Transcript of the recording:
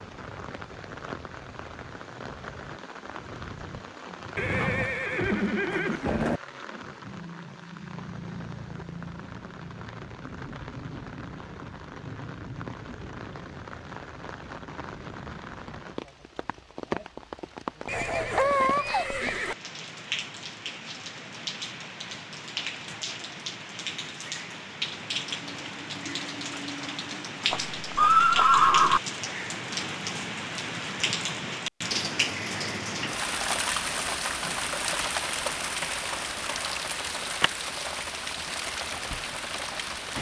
(no speech)